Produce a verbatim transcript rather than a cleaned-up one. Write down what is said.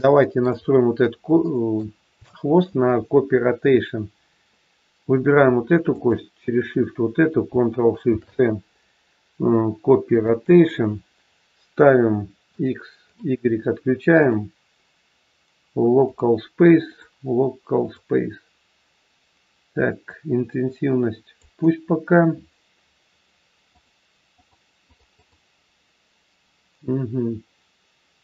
Давайте настроим вот этот хвост на Copy Rotation. Выбираем вот эту кость через Shift, вот эту, Ctrl-Shift-C, Copy Rotation. Ставим X, Y отключаем. Local Space, Local Space. Так, интенсивность пусть пока. Угу.